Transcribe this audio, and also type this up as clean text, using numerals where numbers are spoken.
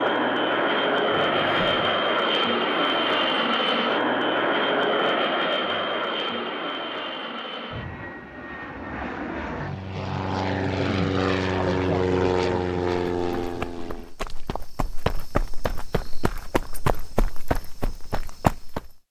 (no speech)